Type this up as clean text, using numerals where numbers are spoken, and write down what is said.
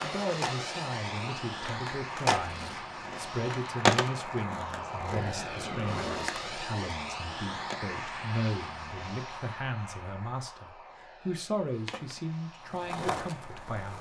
God at his side emitted terrible cries, spread its enormous wings, and menaced the strangers with talons and beak, both moaned and licked the hands of her master, whose sorrows she seemed trying to comfort by